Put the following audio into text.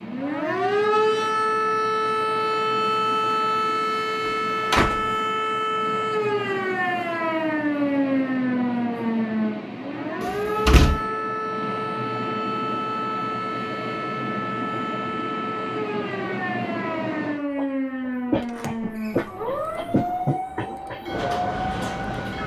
(no speech)